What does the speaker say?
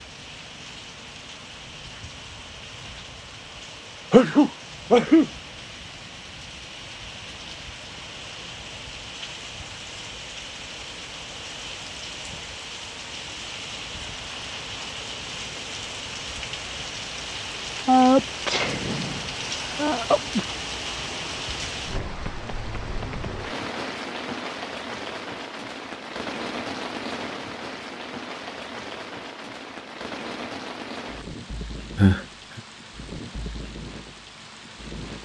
(no speech)